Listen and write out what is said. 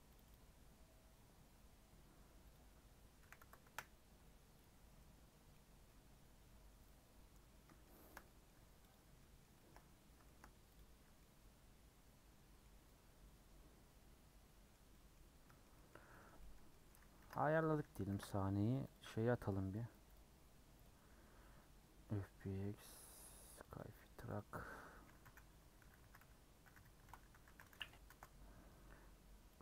Ayarladık diyelim sahneyi. Şeyi atalım bir. FBX Skyfitrak